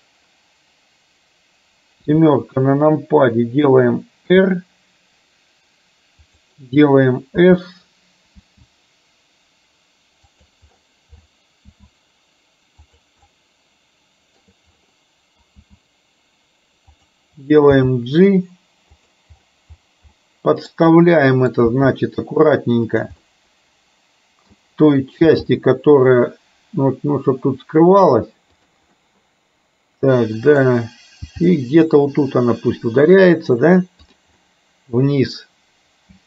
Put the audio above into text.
Семерка на нампаде. Делаем R. Делаем S. Делаем G. Подставляем это, значит, аккуратненько той части, которая, ну, чтобы тут скрывалась. Так, да. И где-то вот тут она пусть ударяется, да, вниз.